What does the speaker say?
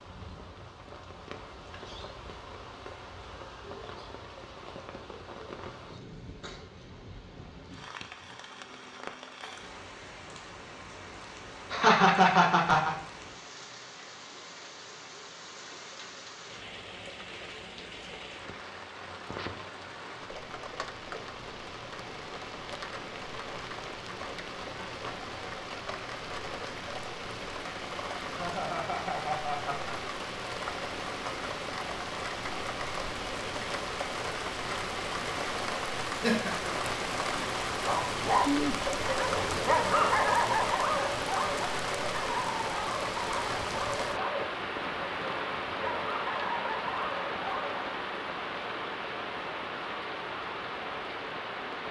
(no speech)